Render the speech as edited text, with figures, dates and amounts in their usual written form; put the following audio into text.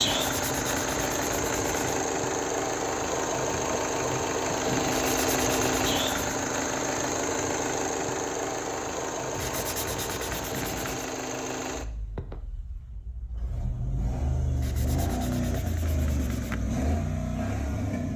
(no speech)